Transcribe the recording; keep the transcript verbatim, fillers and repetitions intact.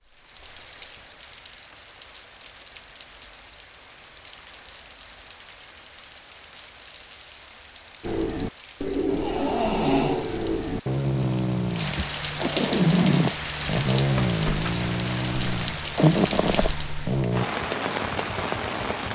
(no speech)